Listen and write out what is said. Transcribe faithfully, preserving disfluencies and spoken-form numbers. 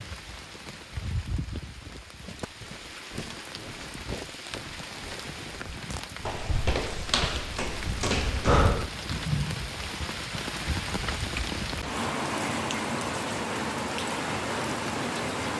(no speech)